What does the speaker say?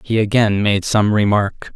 He again made some remark.